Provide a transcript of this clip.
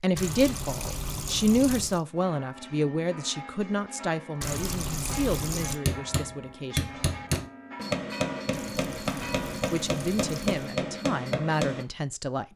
And if he did fall, she knew herself well enough to be aware that she could not stifle nor even conceal the misery which this would occasion, which had been to him at the time a matter of intense delight.